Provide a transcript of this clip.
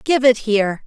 Give it here.